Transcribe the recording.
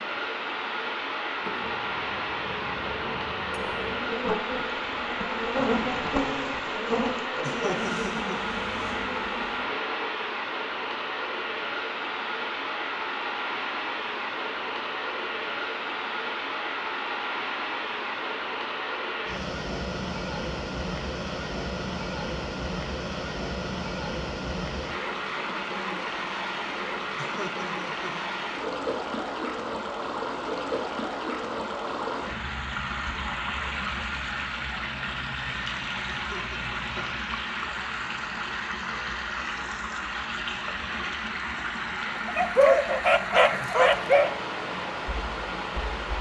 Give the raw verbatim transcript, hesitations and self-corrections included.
(no speech)